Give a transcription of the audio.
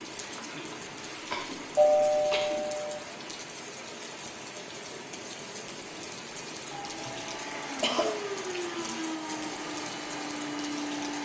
(no speech)